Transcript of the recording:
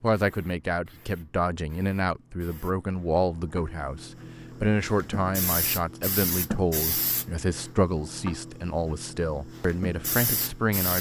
Far as I could make out, he kept dodging in and out through the broken wall of the goat house, but in a short time my shots evidently told, as his struggles ceased and all was still. He made a frantic spring in our